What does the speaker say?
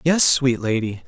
Yes, sweet lady.